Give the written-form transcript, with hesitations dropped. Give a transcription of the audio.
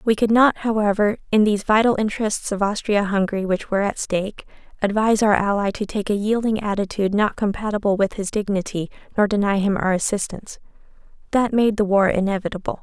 We could not, however, in these vital interests of Austria-Hungary which were at stake, advise our ally to take a yielding attitude not compatible with his dignity, nor deny him our assistance. That made the war inevitable.